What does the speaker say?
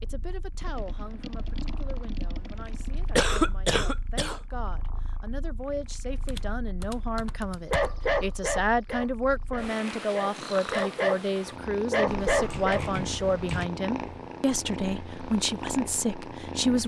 It's a bit of a towel hung from a particular window, and when I see it, I say to myself, thank God, another voyage safely done and no harm come of it. It's a sad kind of work for a man to go off for a 24 days cruise, leaving a sick wife on shore behind him. Yesterday, when she wasn't sick, she was